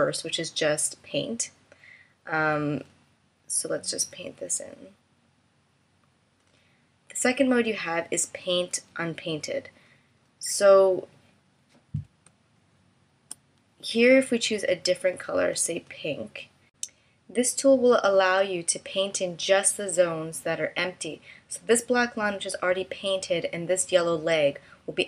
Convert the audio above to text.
first, which is just paint. So let's just paint this in. The second mode you have is paint unpainted. So here, if we choose a different color, say pink, this tool will allow you to paint in just the zones that are empty. So this black line, which is already painted, and this yellow leg will be